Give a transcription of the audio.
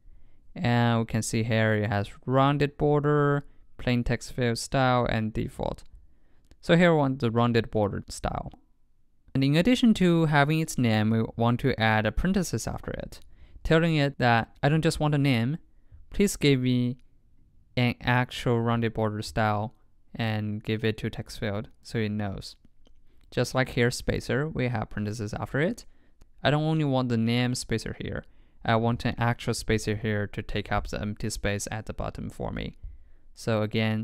And we can see here it has rounded border, plain text field style, and default. So here we want the rounded border style. And in addition to having its name, we want to add a parenthesis after it, telling it that I don't just want a name, please give me an actual rounded border style and give it to text field so it knows. Just like here, spacer, we have parentheses after it. I don't only want the name spacer here, I want an actual spacer here to take up the empty space at the bottom for me. So again,